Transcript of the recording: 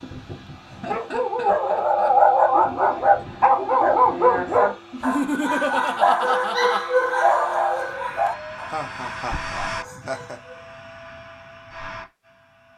(no speech)